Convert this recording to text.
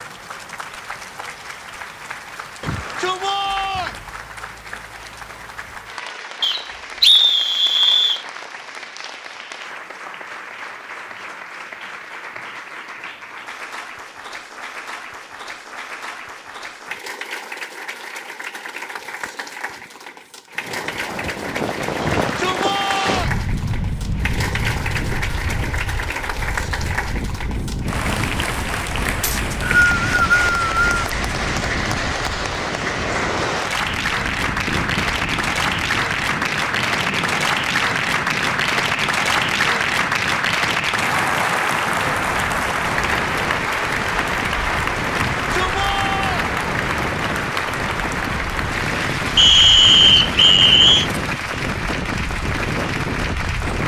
Come on!